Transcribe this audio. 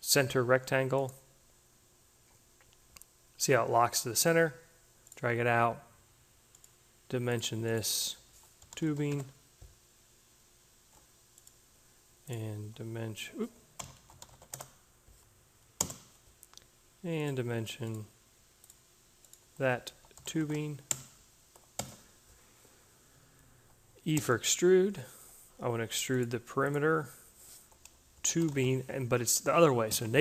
center rectangle. See how it locks to the center? Drag it out. Dimension this tubing. And dimension, and dimension that tubing. E for extrude. I want to extrude the perimeter tubing, but it's the other way. So